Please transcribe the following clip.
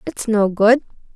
It's no good.